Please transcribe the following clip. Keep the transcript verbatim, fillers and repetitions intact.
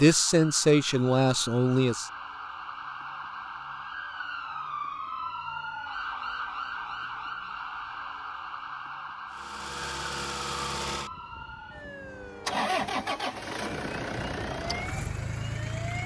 This sensation lasts only a